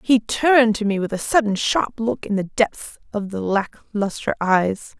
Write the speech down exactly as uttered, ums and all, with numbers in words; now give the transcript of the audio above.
He turned to me with a sudden sharp look in the depths of the lackluster eyes.